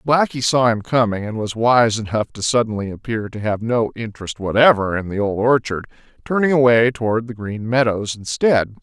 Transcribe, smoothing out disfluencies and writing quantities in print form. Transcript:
Blackie saw him coming and was wise enough to suddenly appear to have no interest whatever in the Old Orchard, turning away toward the Green Meadows instead.